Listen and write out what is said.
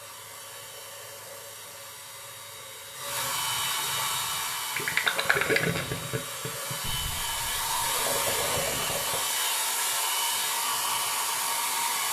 (no speech)